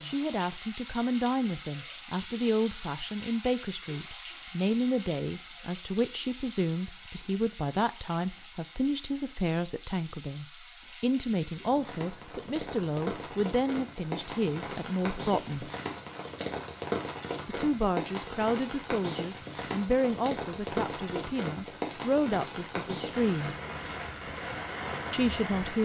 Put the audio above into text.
She had asked him to come and dine with them after the old fashion in Baker Street, naming the day, as to which she presumed that he would by that time have finished his affairs at Tankerville, intimating also that Mr. Low would then have finished his at North Broughton. The two barges, crowded with soldiers, and bearing also the captive Outina, rowed up this little stream. She should not hear